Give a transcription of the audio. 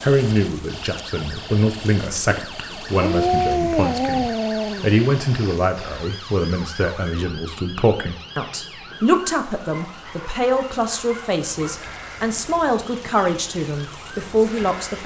Harry knew that Jackson would not linger a second when a messenger replied to him, and he went into the library where the Minister and the General stood talking. Looked up at them, the pale cluster of faces, and smiled good courage to them before he locked the